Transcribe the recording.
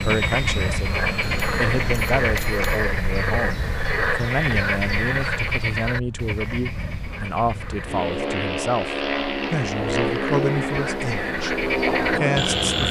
her adventures, and it had been better to have holden her home. For many a man yearneth to put his enemy to a rebuke, and oft it falleth to himself. Measures of the Carboniferous Age. Casts